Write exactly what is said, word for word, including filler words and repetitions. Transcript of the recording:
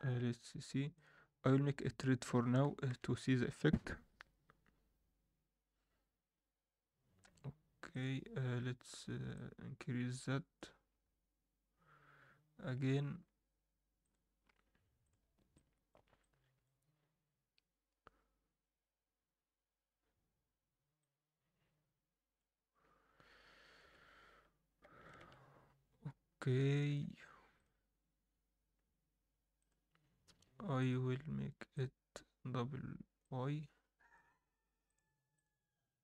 uh, let's see. I will make a thread for now uh, to see the effect. Okay, uh, let's uh, increase that again. Okay, I will make it double Y.